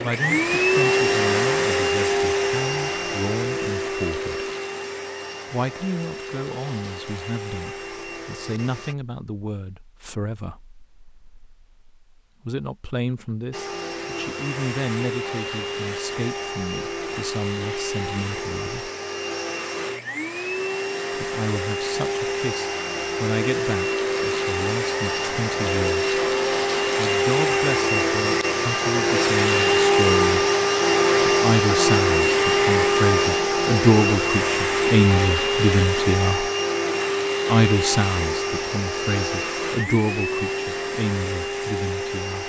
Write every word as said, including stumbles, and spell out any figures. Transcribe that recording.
Bei dem six-pointed man and his restless hand drawn in forward. Why can you not go on as we have done, and say nothing about the word forever? Was it not plain from this that she even then meditated an escape from me to some less sentimental lover? But I will have such a kiss when I get back as shall last me twenty years. May God bless her for not utterly disowning and destroying me. The idle sounds become the fragrant, adorable creature, angel, divinity are. Idle sounds become the phrases, adorable creature, angel, divinity are.